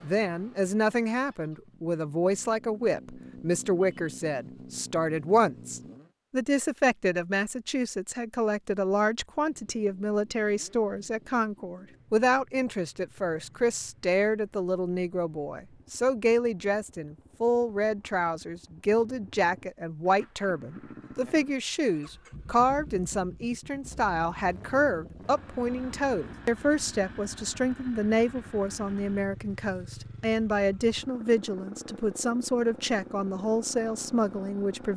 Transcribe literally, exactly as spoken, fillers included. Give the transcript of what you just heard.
Then, as nothing happened, with a voice like a whip, Mister Wicker said, "Start at once." The disaffected of Massachusetts had collected a large quantity of military stores at Concord. Without interest at first, Chris stared at the little Negro boy, so gaily dressed in full red trousers, gilded jacket, and white turban. The figure's shoes, carved in some Eastern style, had curved, up-pointing toes. Their first step was to strengthen the naval force on the American coast, and by additional vigilance to put some sort of check on the wholesale smuggling which prevented